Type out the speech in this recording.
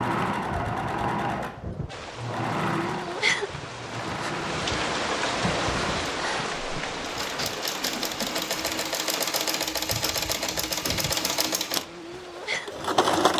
(no speech)